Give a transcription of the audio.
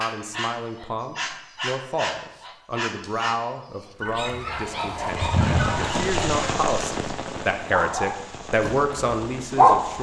and smiling palm, nor falls under the brow of thralling discontent. It fears not policy, that heretic, that works on leases of